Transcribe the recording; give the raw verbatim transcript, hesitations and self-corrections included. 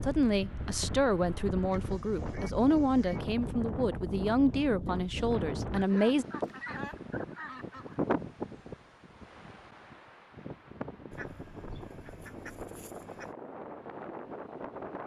Suddenly, a stir went through the mournful group as Onawandah came from the wood with a young deer upon his shoulders, an amazing...